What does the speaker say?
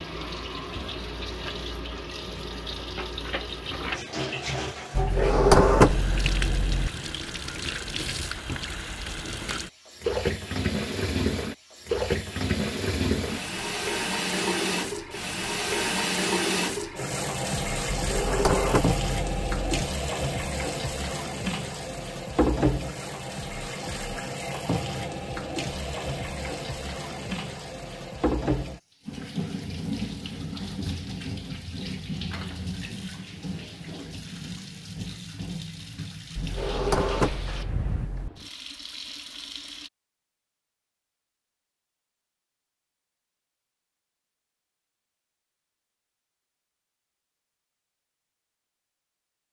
(no speech)